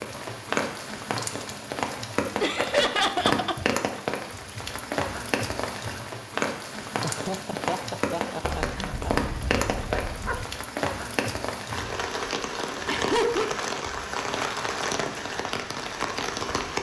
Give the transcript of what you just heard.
(no speech)